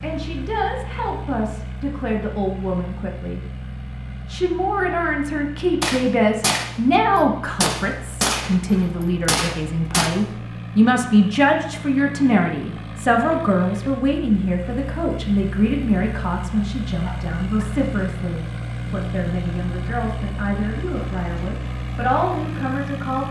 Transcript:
"And she does help us," declared the old woman quickly. "She more than earns her keep, Jabez." "Now, culprits," continued the leader of the hazing party, "you must be judged for your temerity." Several girls were waiting here for the coach, and they greeted Mary Cox when she jumped down vociferously. "Was there many younger girls than either of you at Briarwood?" But all newcomers are called